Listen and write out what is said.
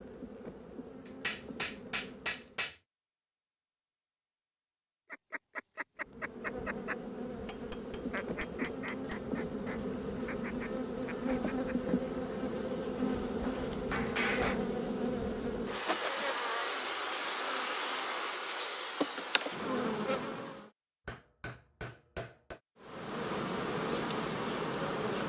(no speech)